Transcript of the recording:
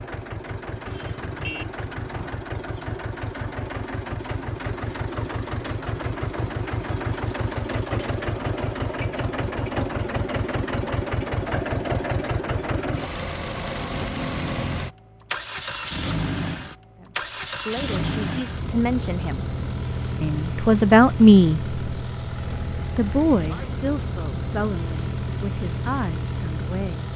Later she ceased to mention him. 'Twas about me. The boy still spoke sullenly, with his eyes turned away.